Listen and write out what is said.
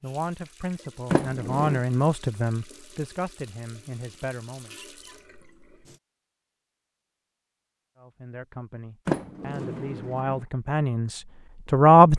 The want of principle and of honor in most of them disgusted him in his better moments. In their company, and of these wild companions, to rob